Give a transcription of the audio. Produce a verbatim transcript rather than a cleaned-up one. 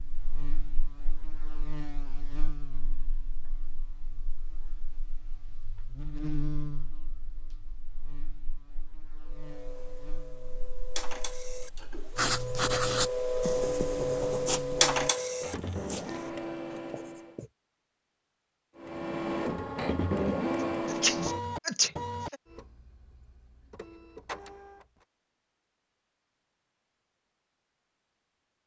(no speech)